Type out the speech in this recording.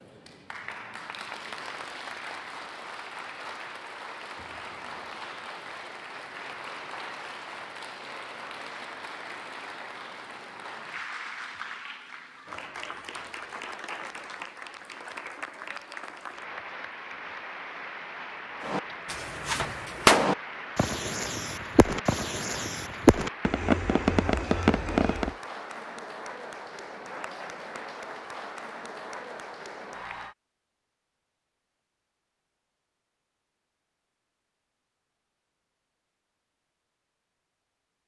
(no speech)